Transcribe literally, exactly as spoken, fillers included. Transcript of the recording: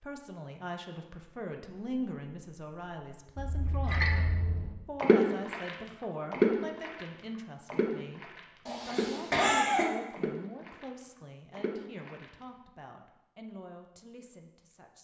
Personally, I should have preferred to linger in Missus O'Reilly's pleasant drawing room, for, as I said before, my victim interested me, and I wanted to observe him more closely and hear what he talked about. And loyal to listen to such